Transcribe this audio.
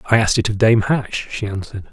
I asked it of Dame Hatch, she answered.